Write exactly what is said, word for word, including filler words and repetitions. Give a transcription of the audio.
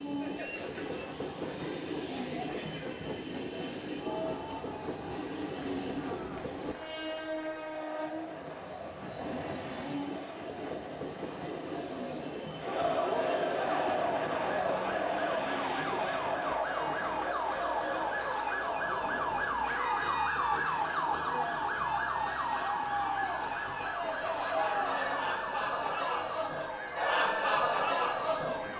(no speech)